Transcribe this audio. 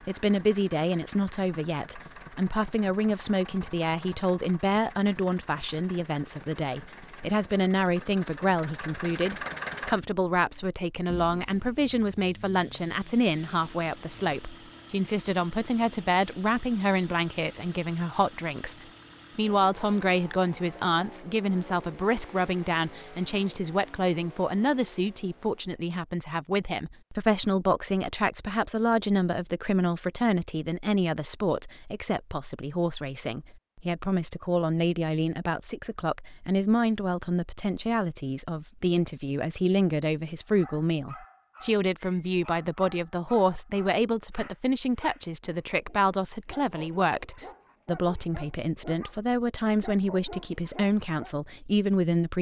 It's been a busy day and it's not over yet. And puffing a ring of smoke into the air, he told in bare, unadorned fashion the events of the day. It has been a narrow thing for Grell, he concluded. Comfortable wraps were taken along and provision was made for luncheon at an inn halfway up the slope. She insisted on putting her to bed, wrapping her in blankets and giving her hot drinks. Meanwhile, Tom Gray had gone to his aunt's, given himself a brisk rubbing down and changed his wet clothing for another suit he fortunately happened to have with him. Professional boxing attracts perhaps a larger number of the criminal fraternity than any other sport, except possibly horse racing. He had promised to call on Lady Eileen about 6 o'clock, and his mind dwelt on the potentialities of the interview as he lingered over his frugal meal. Shielded from view by the body of the horse, they were able to put the finishing touches to the trick Baldos had cleverly worked. The blotting paper incident, for there were times when he wished to keep his own counsel, even within the